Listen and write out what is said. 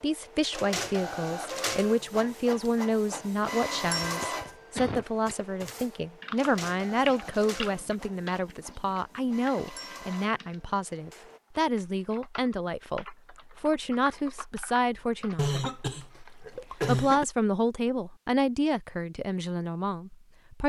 These fishwife vehicles, in which one feels one knows not what shadows, set the philosopher to thinking. Never mind, that old cove who has something the matter with his paw, I know, and that I'm positive. That is legal and delightful. Fortunatus beside Fortunatum. Applause from the whole table. An idea occurred to M. Gillenormand.